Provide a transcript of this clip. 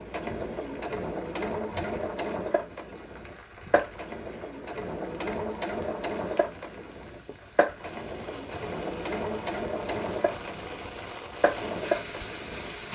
(no speech)